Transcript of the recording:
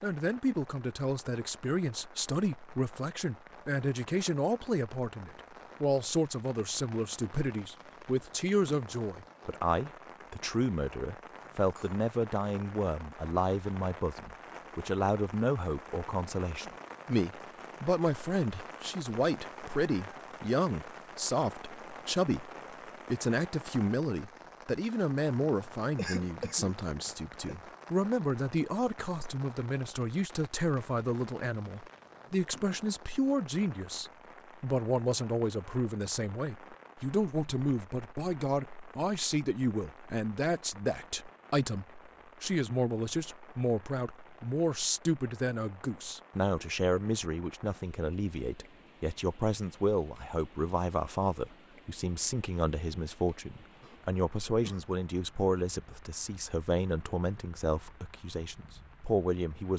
And then people come to tell us that experience, study, reflection, and education all play a part in it. All sorts of other similar stupidities, with tears of joy. But I, the true murderer, felt the never-dying worm alive in my bosom, which allowed of no hope or consolation. Me. But my friend, she's white, pretty, young, soft, chubby. It's an act of humility that even a man more refined than you could sometimes stoop to. Remember that the odd costume of the minister used to terrify the little animal. The expression is pure genius. But one mustn't always approve in the same way. You don't want to move, but by God, I see that you will, and that's that. Item. She is more malicious, more proud, more stupid than a goose. Now to share a misery which nothing can alleviate, yet your presence will, I hope, revive our father, who seems sinking under his misfortune, and your persuasions will induce poor Elizabeth to cease her vain and tormenting self-accusations. Poor William, he was